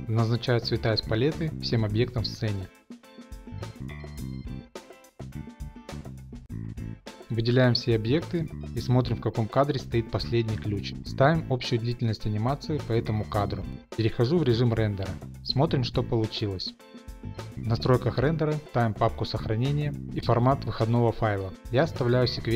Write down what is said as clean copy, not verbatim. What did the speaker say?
Назначаю цвета из палеты всем объектам в сцене. Выделяем все объекты и смотрим, в каком кадре стоит последний ключ. Ставим общую длительность анимации по этому кадру. Перехожу в режим рендера. Смотрим, что получилось. В настройках рендера ставим папку сохранения и формат выходного файла. Я оставляю секвенцию